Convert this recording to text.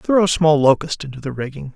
Throw a small locust into the rigging.